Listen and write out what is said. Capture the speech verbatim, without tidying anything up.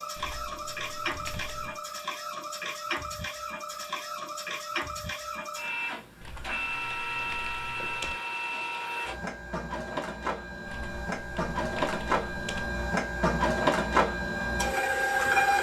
(no speech)